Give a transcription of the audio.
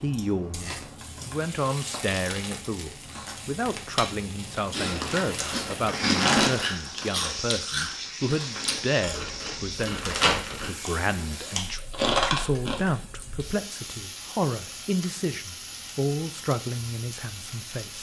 He yawned and went on staring at the rooks, without troubling himself any further about the impertinent young person who had dared to present herself at the grand entrance. He saw doubt, perplexity, horror, indecision, all struggling in his handsome face.